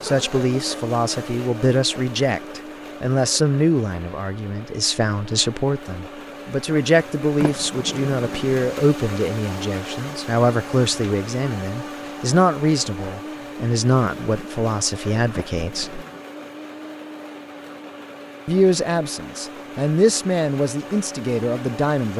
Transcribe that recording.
Such beliefs, philosophy will bid us reject, unless some new line of argument is found to support them. But to reject the beliefs which do not appear open to any objections, however closely we examine them, is not reasonable, and is not what philosophy advocates. Year's absence, and this man was the instigator of the diamond